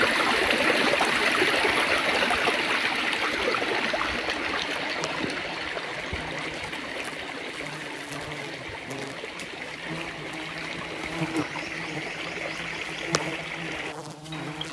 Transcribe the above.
(no speech)